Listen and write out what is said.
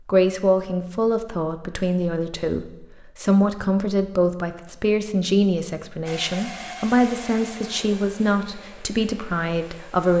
Grace walking full of thought between the other two, somewhat comforted both by Fitzpier's ingenious explanation and by the sense that she was not to be deprived of a